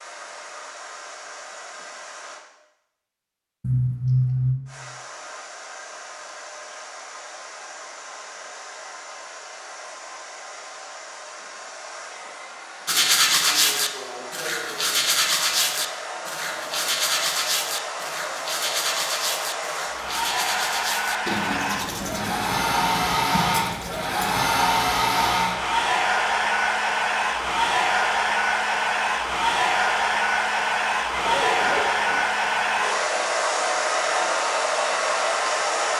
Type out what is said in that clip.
(no speech)